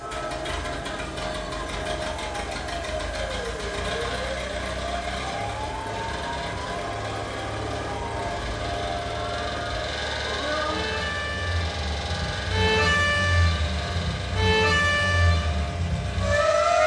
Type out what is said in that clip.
(no speech)